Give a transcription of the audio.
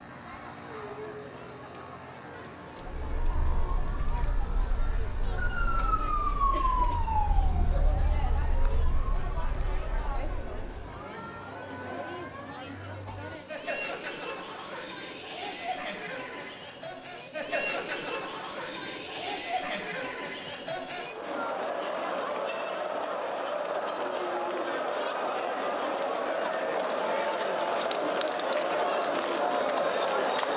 (no speech)